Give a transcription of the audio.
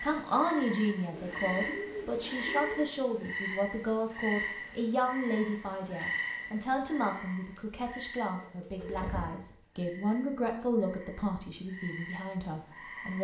Come on, Eugenia, they called, but she shrugged her shoulders with what the girls called a young ladyfied air, and turned to Malcolm with a coquettish glance of her big black eyes, gave one regretful look at the party she was leaving behind her, and